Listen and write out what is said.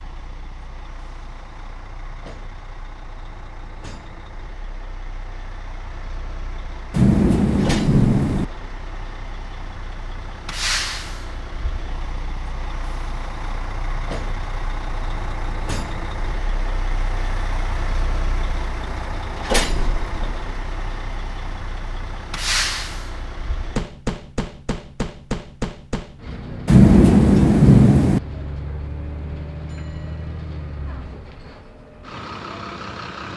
(no speech)